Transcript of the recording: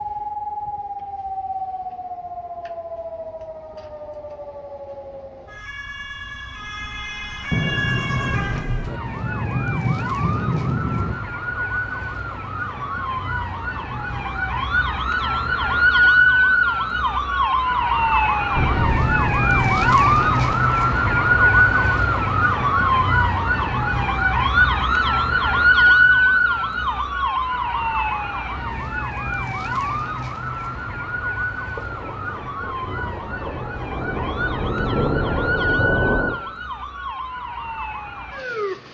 (no speech)